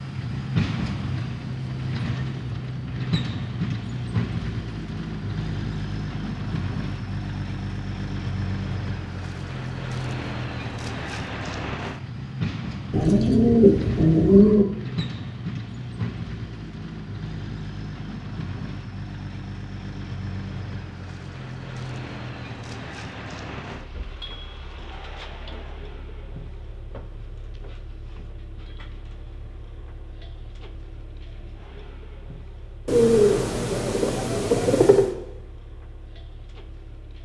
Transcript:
(no speech)